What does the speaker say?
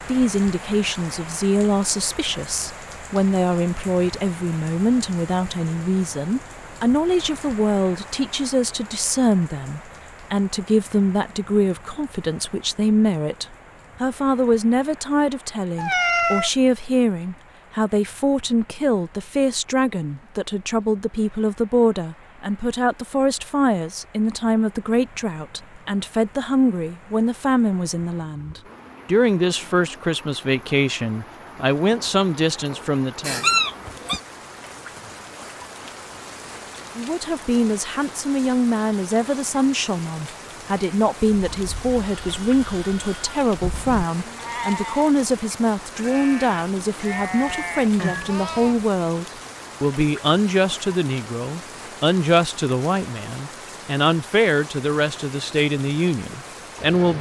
These indications of zeal are suspicious. When they are employed every moment and without any reason, a knowledge of the world teaches us to discern them, and to give them that degree of confidence which they merit. Her father was never tired of telling, or she of hearing, how they fought and killed the fierce dragon that had troubled the people of the border, and put out the forest fires in the time of the great drought, and fed the hungry when the famine was in the land. During this first Christmas vacation, I went some distance from the town. He would have been as handsome a young man as ever the sun shone on, had it not been that his forehead was wrinkled into a terrible frown, and the corners of his mouth drawn down as if he had not a friend left in the whole world. Will be unjust to the Negro, unjust to the white man, and unfair to the rest of the state in the Union, and will